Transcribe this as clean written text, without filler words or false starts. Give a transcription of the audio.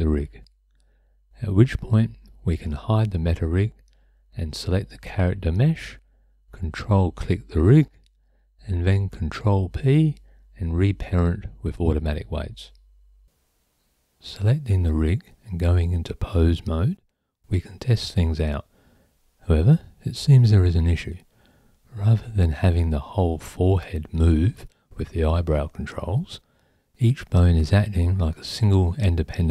the rig, at which point we can hide the meta rig and select the character mesh, Control-click the rig, and then Control-P and reparent with automatic weights. Selecting the rig and going into pose mode, we can test things out. However, it seems there is an issue. Rather than having the whole forehead move with the eyebrow controls, each bone is acting like a single independent